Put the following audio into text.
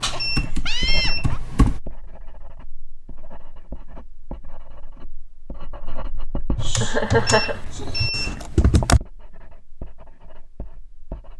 (no speech)